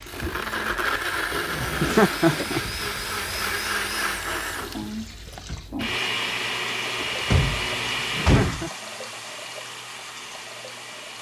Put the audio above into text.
(no speech)